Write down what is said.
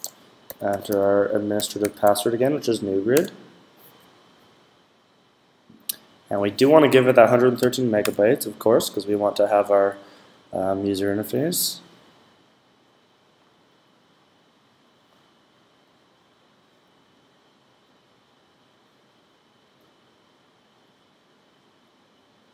Enter our administrative password again, which is NuGrid. And we do want to give it that 113 megabytes, of course, because we want to have our user interface.